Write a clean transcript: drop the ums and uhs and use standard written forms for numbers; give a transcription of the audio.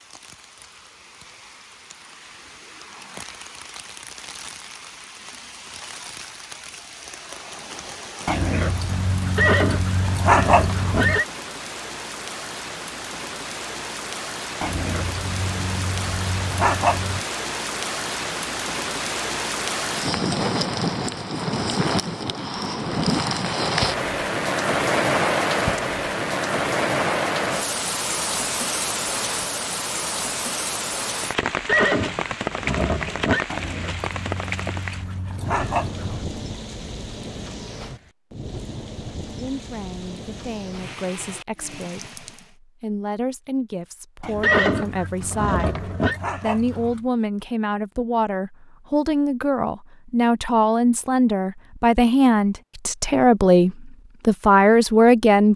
The fame of Grace's exploit, and letters and gifts poured in from every side. Then the old woman came out of the water, holding the girl, now tall and slender, by the hand, terribly. The fires were again